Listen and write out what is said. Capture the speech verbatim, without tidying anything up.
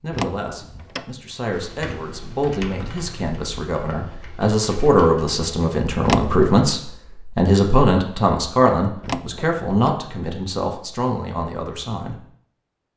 Nevertheless, Mister Cyrus Edwards boldly made his canvass for governor as a supporter of the system of internal improvements, and his opponent, Thomas Carlin, was careful not to commit himself strongly on the other side.